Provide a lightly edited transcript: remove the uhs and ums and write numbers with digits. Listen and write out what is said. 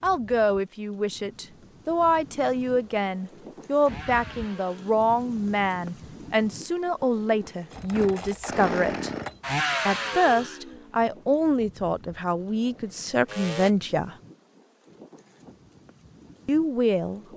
I'll go if you wish it, though I tell you again, you're backing the wrong man, and sooner or later you'll discover it. At first, I only thought of how we could circumvent you. You will,